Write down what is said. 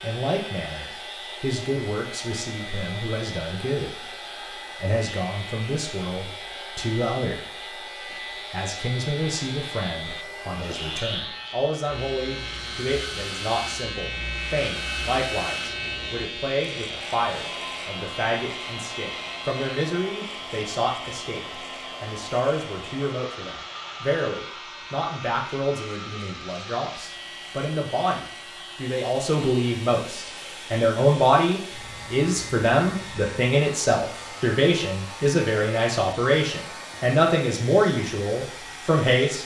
In like manner, his good works receive him who has done good, and has gone from this world to the other, as kinsmen receive a friend on his return. All is unholy to it that is not simple. Fame, likewise, would it play with the fire of the faggot and stick. From their misery they sought escape, and the stars were too remote for them. Verily, not in backworlds of redeeming blood drops, but in the body do they also believe most, and their own body is for them the thing in itself. Privation is a very nice operation, and nothing is more usual from haste